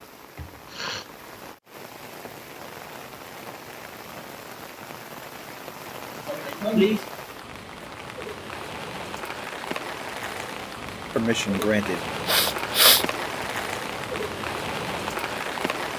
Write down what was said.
Please. Permission granted.